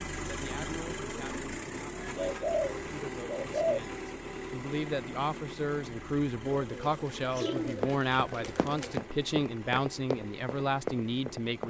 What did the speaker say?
that the admiral and captain either boat would escape. He believed that the officers and crews aboard the cockleshells would be worn out by the constant pitching and bouncing and the everlasting need to make